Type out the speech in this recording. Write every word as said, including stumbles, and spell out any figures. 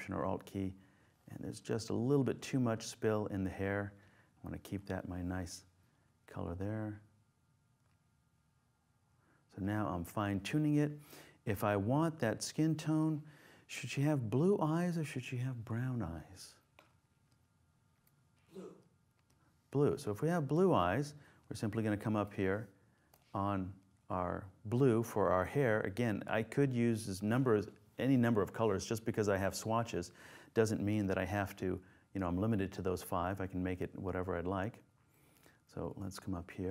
or Alt key, and there's just a little bit too much spill in the hair. I want to keep that my nice color there. So now I'm fine-tuning it. If I want that skin tone, should she have blue eyes or should she have brown eyes? Blue. Blue. So if we have blue eyes, we're simply going to come up here on our blue for our hair. Again, I could use this number, any number of colors. Just because I have swatches doesn't mean that I have to, you know, I'm limited to those five. I can make it whatever I'd like. So let's come up here.